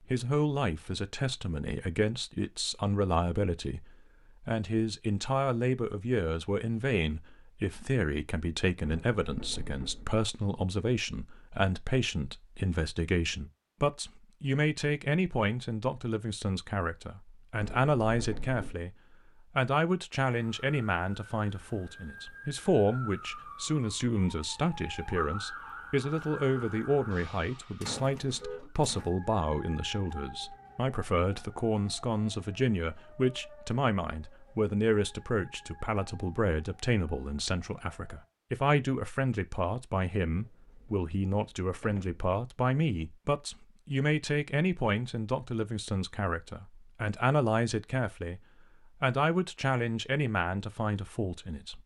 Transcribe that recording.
His whole life is a testimony against its unreliability, and his entire labour of years were in vain if theory can be taken in evidence against personal observation and patient investigation. But you may take any point in Dr. Livingstone's character and analyse it carefully, and I would challenge any man to find a fault in it. His form, which soon assumes a stoutish appearance, is a little over the ordinary height with the slightest possible bow in the shoulders. I preferred the corn scones of Virginia, which, to my mind, were the nearest approach to palatable bread obtainable in Central Africa. If I do a friendly part by him, will he not do a friendly part by me? But you may take any point in Dr. Livingstone's character and analyse it carefully, and I would challenge any man to find a fault in it.